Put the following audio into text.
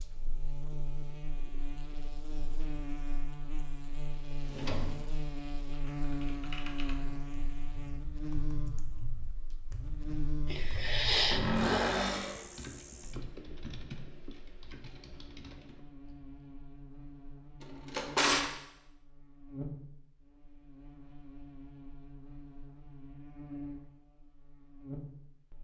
(no speech)